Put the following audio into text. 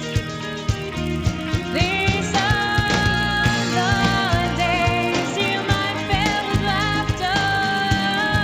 (no speech)